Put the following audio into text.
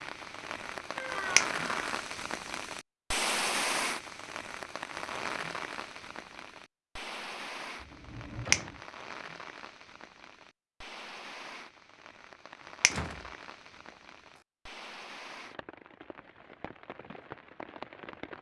(no speech)